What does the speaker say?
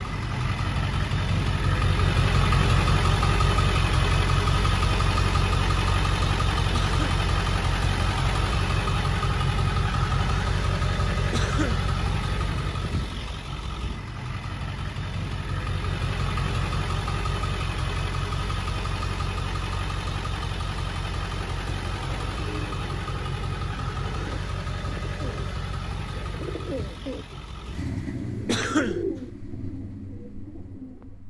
(no speech)